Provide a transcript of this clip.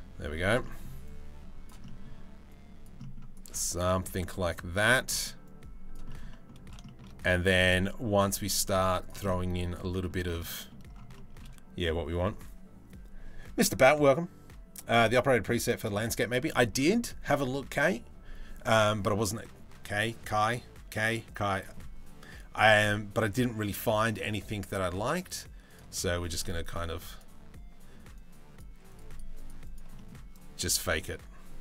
There we go. Something like that. And then once we start throwing in a little bit of, yeah, what we want. Mr. Bat, welcome. The operated preset for the landscape, maybe. I did have a look, Kay, but I wasn't Kai. But I didn't really find anything that I liked, so we're just gonna kind of just fake it.